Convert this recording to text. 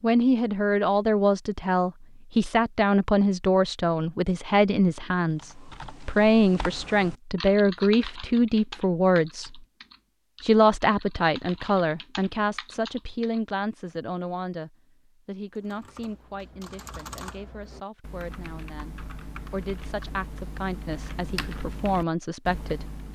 When he had heard all there was to tell, he sat down upon his doorstone with his head in his hands, praying for strength to bear a grief too deep for words. She lost appetite and colour, and cast such appealing glances at Onawandah that he could not seem quite indifferent, and gave her a soft word now and then, or did such acts of kindness as he could perform unsuspected.